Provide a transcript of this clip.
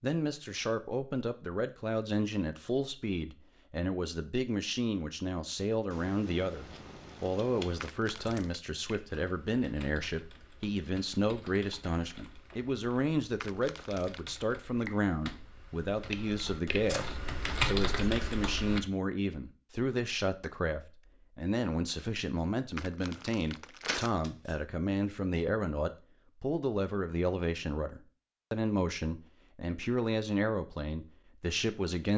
Then Mr. Sharp opened up the Red Cloud's engine at full speed, and it was the big machine which now sailed around the other. Although it was the first time Mr. Swift had ever been in an airship, he evinced no great astonishment. It was arranged that the Red Cloud would start from the ground without the use of the gas, so as to make the machines more even. Through this shot the craft, and then, when sufficient momentum had been obtained, Tom, at a command from the aeronaut, pulled the lever of the elevation rudder. Then in motion, and purely as an aeroplane, the ship was again